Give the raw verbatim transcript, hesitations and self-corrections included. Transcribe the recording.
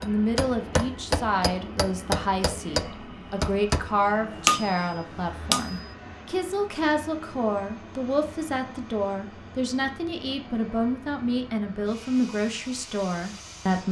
In the middle of each side rose the high seat, a great carved chair on a platform. Kizzle Kazzle Core, the wolf is at the door. There's nothing to eat but a bone without meat and a bill from the grocery store. That